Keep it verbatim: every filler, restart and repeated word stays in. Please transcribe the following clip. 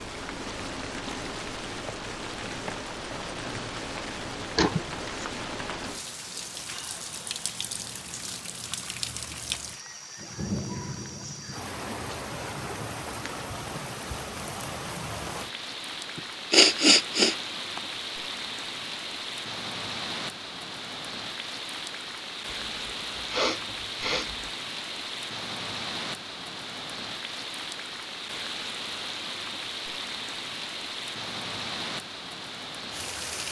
(no speech)